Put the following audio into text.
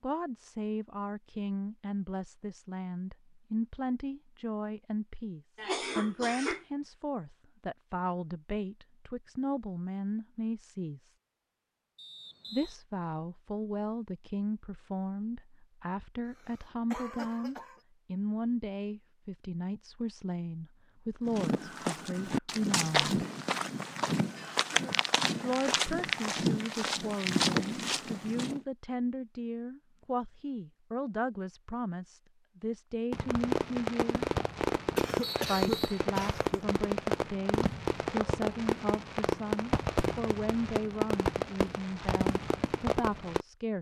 God save our King, and bless this land in plenty, joy, and peace, and grant henceforth that foul debate 'twixt noble men may cease. This vow full well the King performed, after at Humbledon in one day 50 knights were slain, with lords of great renown. Lord Percy to the quarry went, to view the tender deer. Quoth he, Earl Douglas promised this day to meet me here. Fight did last from break of day till setting of the sun, for when they rung the evening bell, the battle scarce